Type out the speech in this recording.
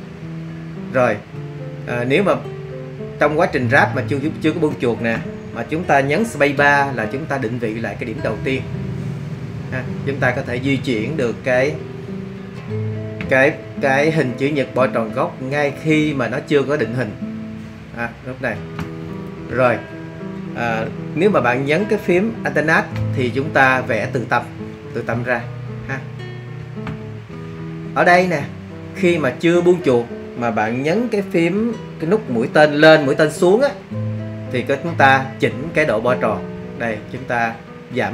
Rồi nếu mà trong quá trình ráp mà chưa có buông chuột nè, mà chúng ta nhấn space bar là chúng ta định vị lại cái điểm đầu tiên ha. Chúng ta có thể di chuyển được cái hình chữ nhật bo tròn gốc ngay khi mà nó chưa có định hình lúc này. Rồi nếu mà bạn nhấn cái phím alternate thì chúng ta vẽ từ tâm ra ha. Ở đây nè, khi mà chưa buông chuột mà bạn nhấn cái nút mũi tên lên, mũi tên xuống á, thì chúng ta chỉnh cái độ bo tròn. Đây, chúng ta giảm